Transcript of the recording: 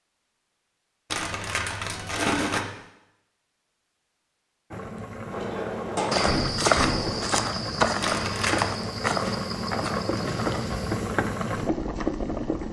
(no speech)